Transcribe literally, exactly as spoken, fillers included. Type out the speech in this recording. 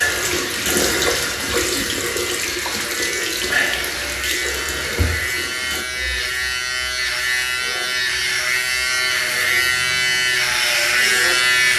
(no speech)